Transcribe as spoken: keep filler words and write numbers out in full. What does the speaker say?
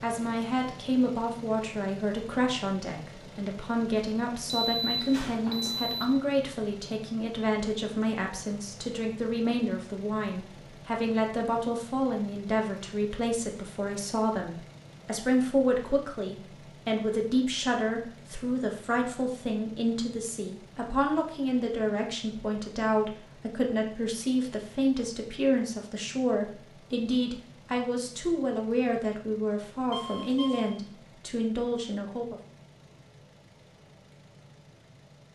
As my head came above water, I heard a crash on deck, and upon getting up saw that my companions had ungratefully taken advantage of my absence to drink the remainder of the wine, having let the bottle fall in the endeavor to replace it before I saw them. I sprang forward quickly, and with a deep shudder threw the frightful thing into the sea. Upon looking in the direction pointed out, I could not perceive the faintest appearance of the shore. Indeed, I was too well aware that we were far from any land to indulge in a hope of